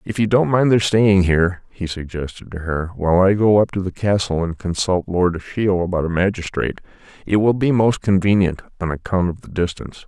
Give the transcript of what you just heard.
"If you don't mind their staying here," he suggested to her, "while I go up to the castle and consult Lord Ashiel about a magistrate, it will be most convenient on account of the distance."